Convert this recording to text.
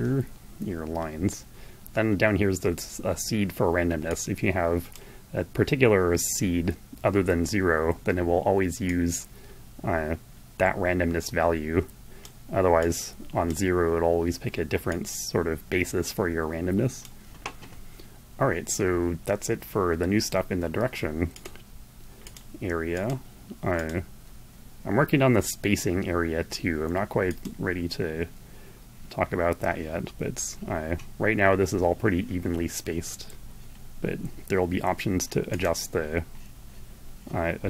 your lines. Then down here is the seed for randomness. If you have a particular seed other than 0, then it will always use that randomness value. Otherwise, on 0, it'll always pick a different sort of basis for your randomness. Alright, so that's it for the new stuff in the direction area. I'm working on the spacing area too. I'm not quite ready to talk about that yet, but right now this is all pretty evenly spaced. But there will be options to adjust the